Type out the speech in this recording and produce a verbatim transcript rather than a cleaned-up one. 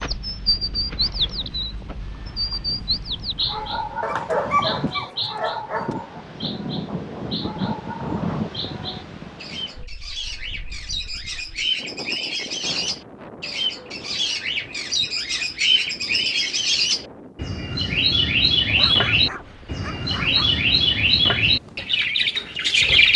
(no speech)